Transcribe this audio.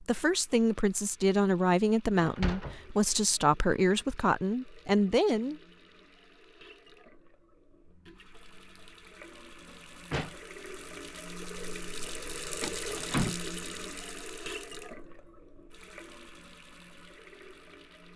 The first thing the princess did on arriving at the mountain was to stop her ears with cotton, and then